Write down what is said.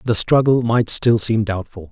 the struggle might still seem doubtful.